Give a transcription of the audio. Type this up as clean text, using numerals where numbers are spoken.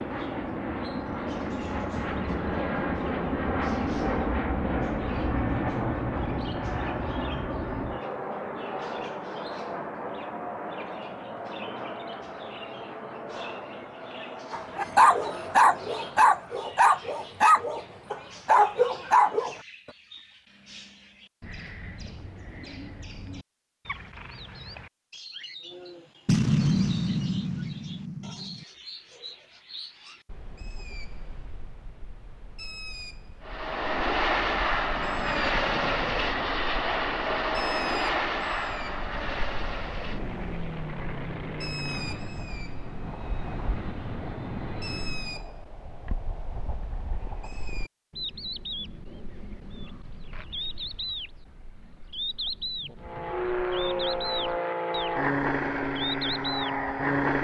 (no speech)